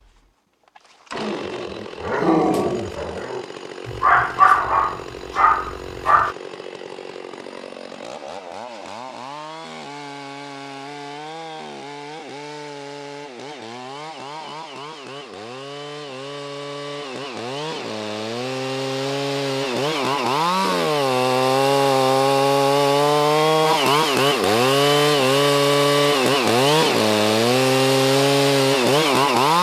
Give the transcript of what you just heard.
(no speech)